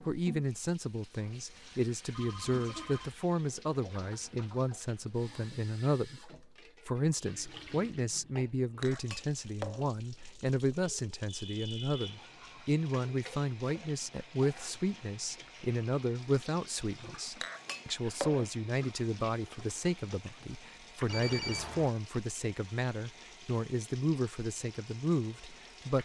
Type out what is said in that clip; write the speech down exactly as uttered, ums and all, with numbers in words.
or even in sensible things, it is to be observed that the form is otherwise in one sensible than in another. For instance, whiteness may be of great intensity in one, and of a less intensity in another. In one we find whiteness with sweetness, in another without sweetness. The actual soul is united to the body for the sake of the body, for neither is form for the sake of matter, nor is the mover for the sake of the moved, but